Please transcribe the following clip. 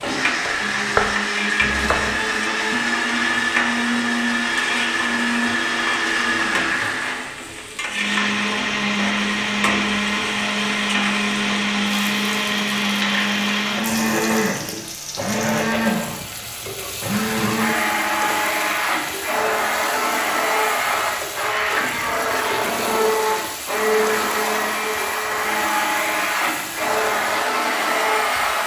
(no speech)